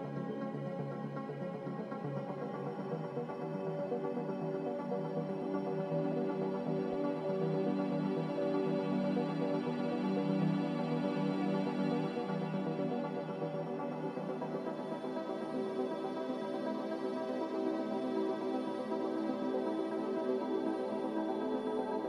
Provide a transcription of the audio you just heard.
(no speech)